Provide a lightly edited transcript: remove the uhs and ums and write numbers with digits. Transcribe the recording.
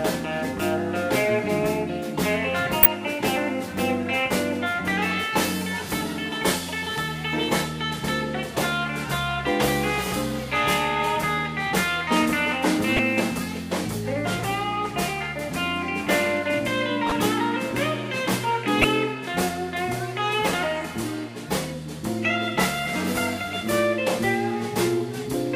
(no speech)